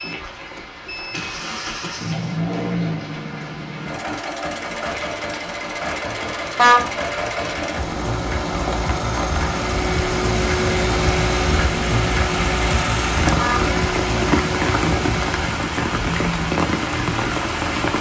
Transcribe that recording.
(no speech)